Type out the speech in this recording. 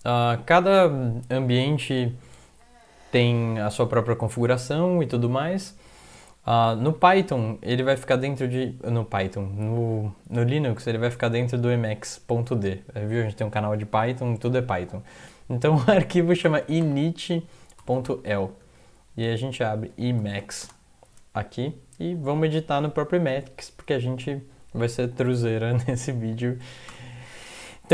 Cada ambiente tem a sua própria configuração e tudo mais. No Python, ele vai ficar dentro de... No Linux, ele vai ficar dentro do emacs.d. Viu? A gente tem um canal de Python, tudo é Python. Então, o arquivo chama init.l. E a gente abre Emacs aqui e vamos editar no próprio Emacs, porque a gente vai ser truzeira nesse vídeo.